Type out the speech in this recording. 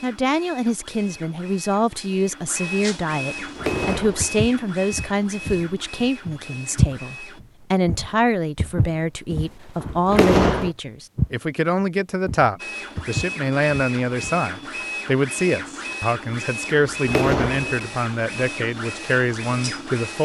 Now Daniel and his kinsmen had resolved to use a severe diet and to abstain from those kinds of food which came from the king's table, and entirely to forbear to eat of all living creatures. If we could only get to the top, the ship may land on the other side. They would see us. Hawkins had scarcely more than entered upon that decade which carries one to the full